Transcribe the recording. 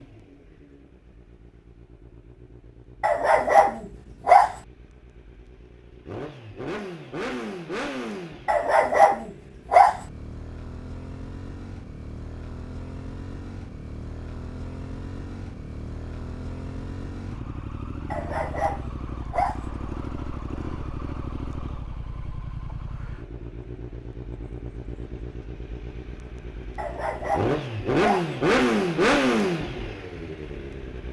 (no speech)